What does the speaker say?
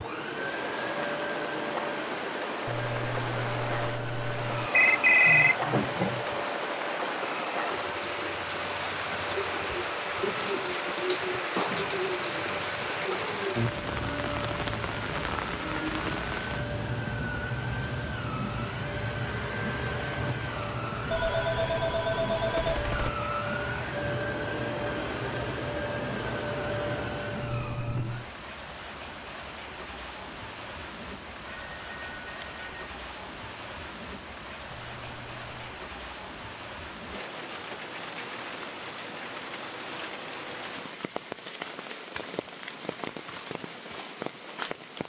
(no speech)